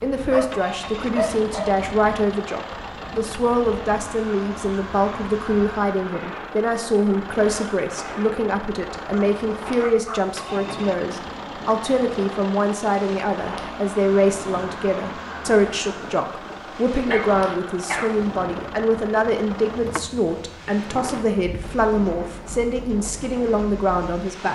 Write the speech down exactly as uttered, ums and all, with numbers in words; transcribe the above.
In the first rush, the crew seemed to dash right over Jock, the swirl of dust and leaves and the bulk of the crew hiding him. Then I saw him close abreast, looking up at it and making furious jumps for its nose, alternately from one side and the other, as they raced along together. So it shook Jock, whipping the ground with his swinging body, and with another indignant snort and toss of the head flung him off, sending him skidding along the ground on his back.